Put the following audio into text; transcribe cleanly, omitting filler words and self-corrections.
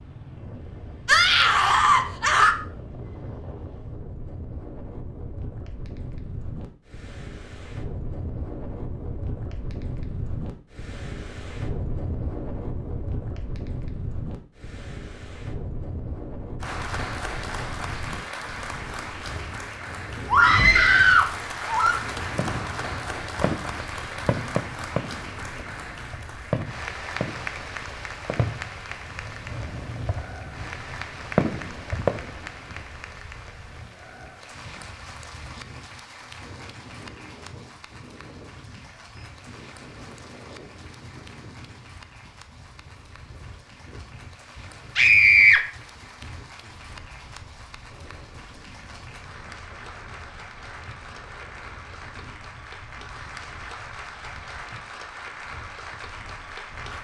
(no speech)